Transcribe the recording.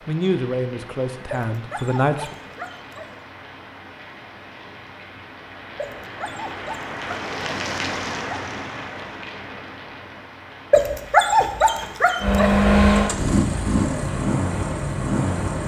We knew the rain was close at hand, for the nights